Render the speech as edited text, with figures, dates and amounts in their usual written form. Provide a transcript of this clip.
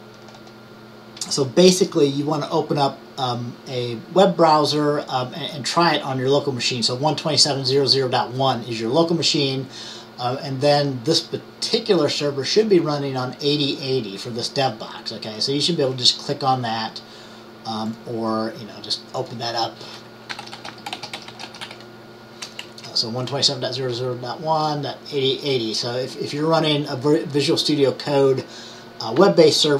So basically, you want to open up a web browser and try it on your local machine. So 127.00.1 is your local machine, and then this particular server should be running on 8080 for this dev box. Okay, so you should be able to just click on that, or just open that up. So 127.00.1.8080. So if you're running a Visual Studio Code web-based server,